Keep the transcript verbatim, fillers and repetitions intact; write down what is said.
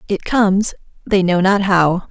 It comes, they know not how.